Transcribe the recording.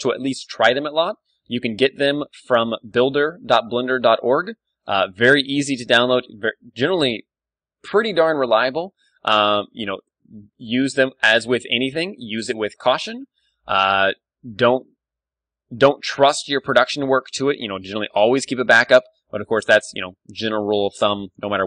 to at least try them a lot. You can get them from builder.blender.org. Very easy to download, generally pretty darn reliable. Use them as with anything. Use it with caution. Don't trust your production work to it. Generally always keep a backup. But of course, that's, general rule of thumb, no matter